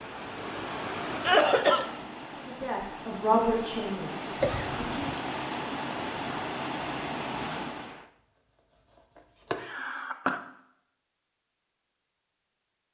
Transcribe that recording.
The death of Robert Chambers.